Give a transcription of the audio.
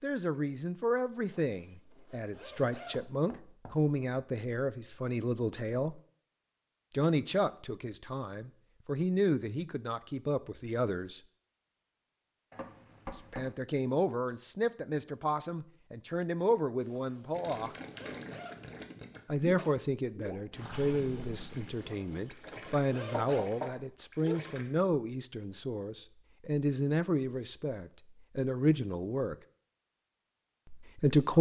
There's a reason for everything, added Striped Chipmunk, combing out the hair of his funny little tail. Johnny Chuck took his time, for he knew that he could not keep up with the others. Mr. Panther came over and sniffed at Mr. Possum and turned him over with one paw. I therefore think it better to prelude this entertainment by an avowal that it springs from no Eastern source and is in every respect an original work, and to